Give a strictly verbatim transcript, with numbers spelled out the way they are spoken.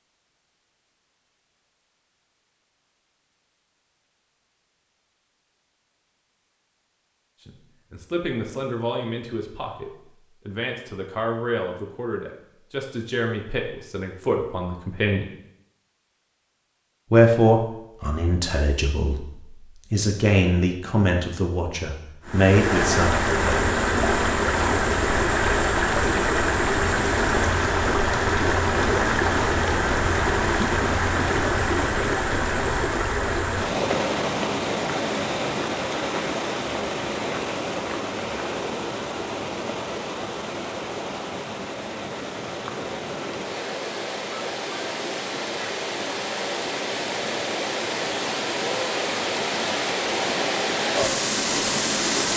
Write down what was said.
and slipping the slender volume into his pocket, advanced to the carved rail of the quarter-deck, just as Jeremy Pitt was setting foot upon the companion. Wherefore, unintelligible, is again the comment of the watcher, made with some...